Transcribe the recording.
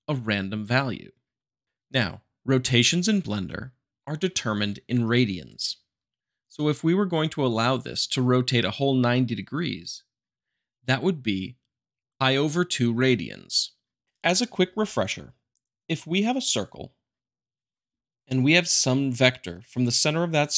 a random value. Now, rotations in Blender are determined in radians. So if we were going to allow this to rotate a whole 90 degrees, that would be pi/2 radians. As a quick refresher, if we have a circle and we have some vector from the center of that